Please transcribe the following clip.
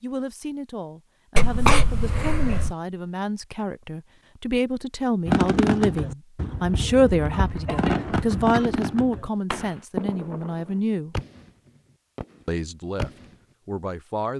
You will have seen it all, and have enough of the feminine side of a man's character to be able to tell me how they are living. I'm sure they are happy together, because Violet has more common sense than any woman I ever knew. Blazed left were by far